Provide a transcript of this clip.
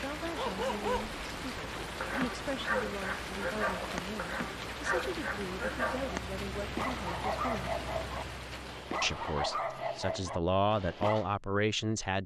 An expression belongs to the artist domain, to such a degree that he doubted whether what he heard was real. Of course, such is the law that all operations had